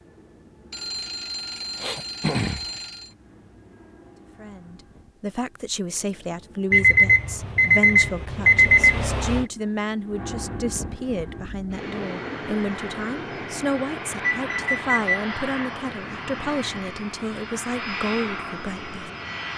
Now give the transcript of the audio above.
The fact that she was safely out of Louisa Betts' vengeful clutches was due to the man who had just disappeared behind that door. In wintertime, Snow White sat right to the fire and put on the kettle after polishing it until it was like gold for brightness.